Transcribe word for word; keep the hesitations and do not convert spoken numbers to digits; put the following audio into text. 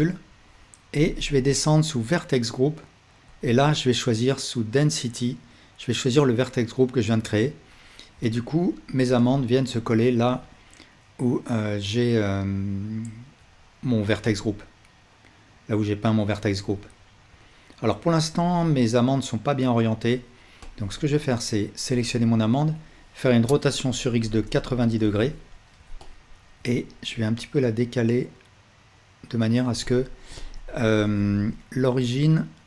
et je vais descendre sous Vertex Group. Et là, je vais choisir sous Density, je vais choisir le Vertex Group que je viens de créer. Et du coup, mes amandes viennent se coller là où euh, j'ai euh, mon Vertex Group. Là où j'ai peint mon Vertex Group. Alors pour l'instant, mes amandes ne sont pas bien orientées. Donc ce que je vais faire, c'est sélectionner mon amande, faire une rotation sur X de quatre-vingt-dix degrés. Et je vais un petit peu la décaler de manière à ce que euh, l'origine